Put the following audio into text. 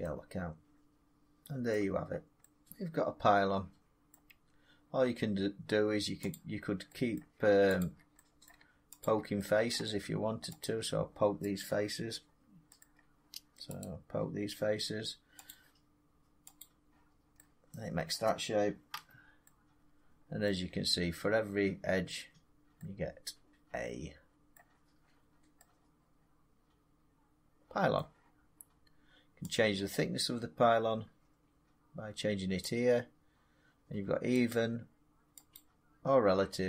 scale account. And there you have it. You've got a pylon. All you can do is you could keep poking faces if you wanted to. So poke these faces. So poke these faces. And it makes that shape. And as you can see, for every edge you get a pylon. You can change the thickness of the pylon by changing it here, and you've got even or relative.